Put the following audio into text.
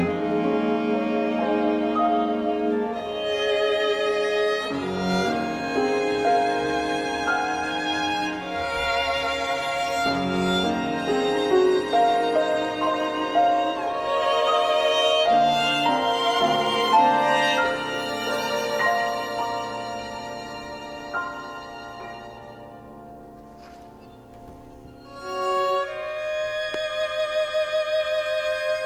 (no speech)